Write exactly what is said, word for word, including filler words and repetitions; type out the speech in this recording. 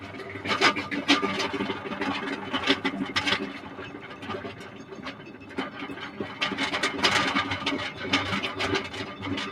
(no speech)